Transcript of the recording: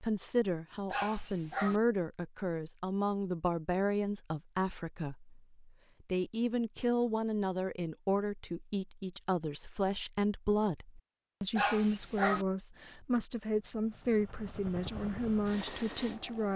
Consider how often murder occurs among the barbarians of Africa. They even kill one another in order to eat each other's flesh and blood. As you see, Miss Grey must have had some very pressing matter on her mind to attempt to write